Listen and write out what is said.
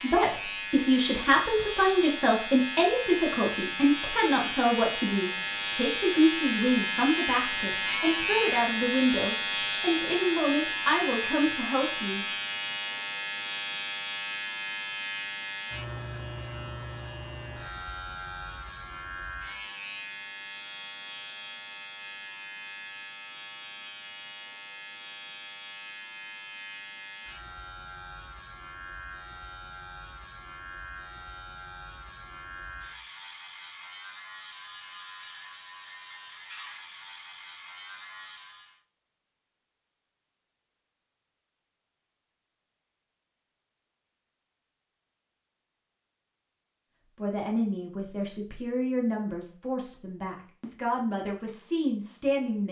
But if you should happen to find yourself in any difficulty and cannot tell what to do, take the goose's wing from the basket and throw it out of the window, and in a moment I will come to help you. For the enemy with their superior numbers forced them back. His godmother was seen standing there.